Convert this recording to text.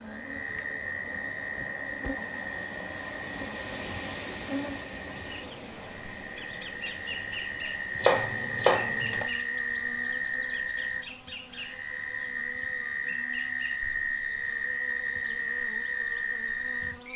(no speech)